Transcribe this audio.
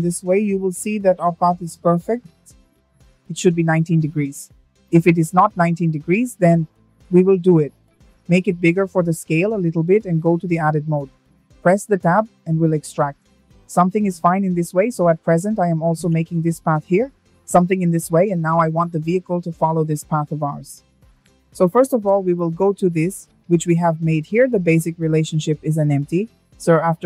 This way you will see that our path is perfect. It should be 19 degrees. If it is not 19 degrees, then we will do it. Make it bigger for the scale a little bit and go to the added mode. Press the tab and we'll extract. Something is fine in this way, so at present I am also making this path here. Something in this way, and now I want the vehicle to follow this path of ours. So first of all, we will go to this, which we have made here. The basic relationship is an empty. So after